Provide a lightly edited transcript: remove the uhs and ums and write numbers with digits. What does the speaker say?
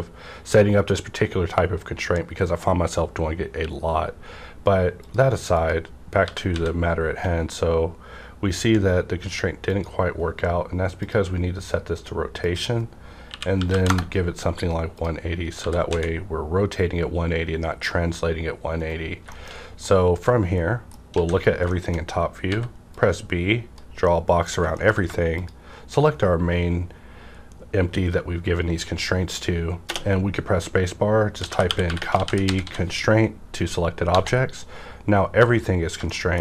setting up this particular type of constraint because I found myself doing it a lot. But that aside, back to the matter at hand. So we see that the constraint didn't quite work out, and that's because we need to set this to rotation and then give it something like 180, so that way we're rotating at 180 and not translating at 180. So from here, we'll look at everything in top view, press B, draw a box around everything, select our main empty that we've given these constraints to, and we could press spacebar, just type in copy constraint to selected objects. Now everything is constrained.